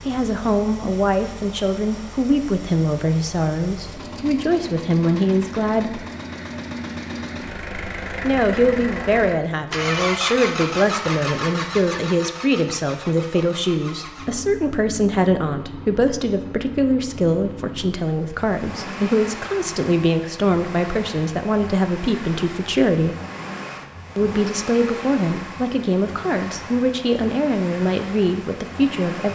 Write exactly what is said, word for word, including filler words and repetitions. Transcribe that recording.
He has a home, a wife, and children who weep with him over his sorrows, who rejoice with him when he is glad. No, he will be very unhappy and will assuredly bless the moment when he feels that he has freed himself from the fatal shoes. A certain person had an aunt who boasted of particular skill at fortune-telling with cards, and who was constantly being stormed by persons that wanted to have a peep into futurity. It would be displayed before him like a game of cards, in which he unerringly might read what the future of every